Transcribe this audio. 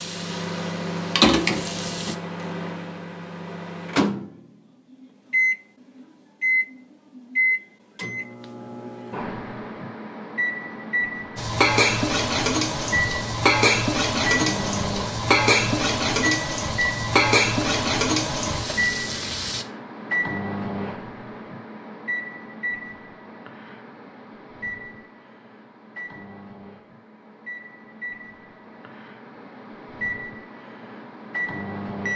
(no speech)